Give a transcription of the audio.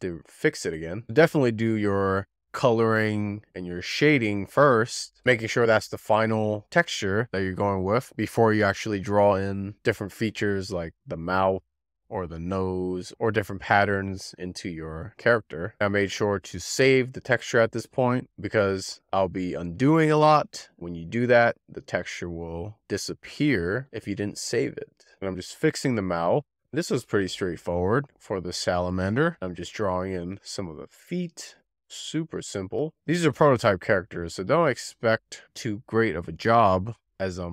to fix it again. Definitely do your coloring and your shading first, making sure that's the final texture that you're going with before you actually draw in different features like the mouth or the nose or different patterns into your character. I made sure to save the texture at this point because I'll be undoing a lot. When you do that, the texture will disappear if you didn't save it. And I'm just fixing the mouth. This was pretty straightforward for the salamander. I'm just drawing in some of the feet. Super simple. These are prototype characters, so don't expect too great of a job as I'm